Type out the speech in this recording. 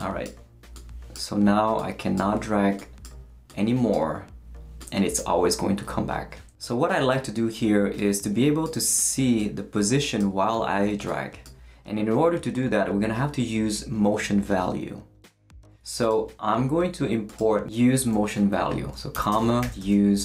Alright, so now I cannot drag anymore, and it's always going to come back. So what I like to do here is to be able to see the position while I drag. And in order to do that, we're going to have to use motion value. So I'm going to import use motion value. So comma, use